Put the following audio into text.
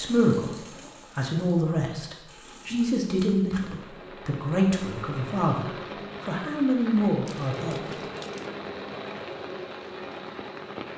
miracle, as in all the rest, Jesus did in little the great work of the Father, for how many more are there?